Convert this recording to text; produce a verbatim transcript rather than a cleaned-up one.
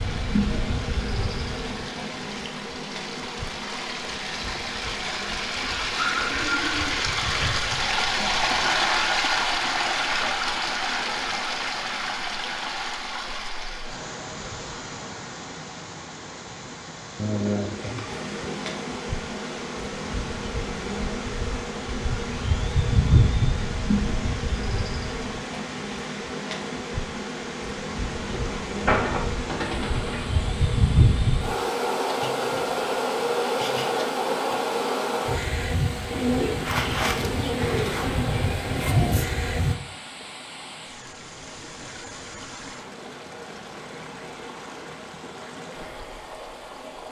(no speech)